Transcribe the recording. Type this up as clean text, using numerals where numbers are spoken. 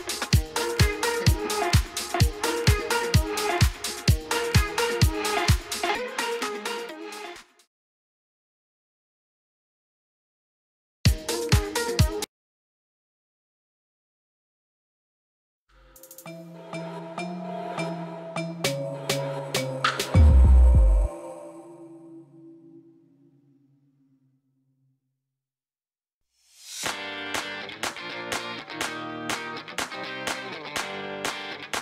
(no speech)